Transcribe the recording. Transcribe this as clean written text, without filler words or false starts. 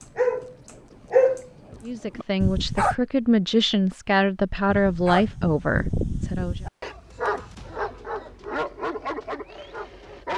Music thing which the crooked magician scattered the powder of life over, said Ojo.